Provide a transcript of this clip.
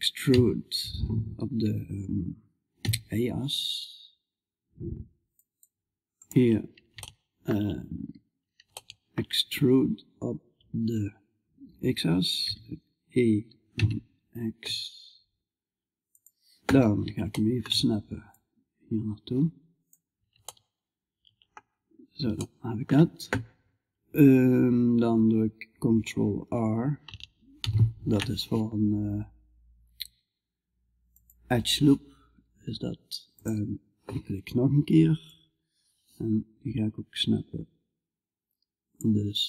extrude of the AS here, extrude of the XS, X. Dan ga ik hem even snappen hier naartoe. Zo, dan heb ik dat. Dan doe ik Ctrl-R. Dat is voor een edge loop. Is dat. Ik klik nog een keer. En die ga ik ook snappen. Dus